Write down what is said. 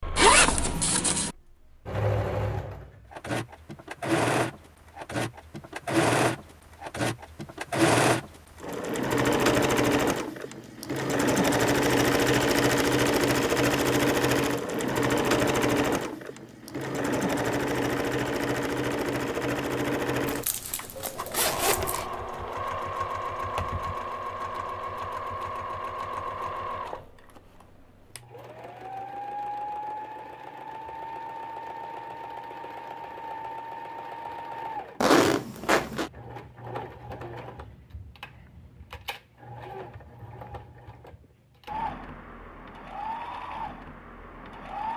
(no speech)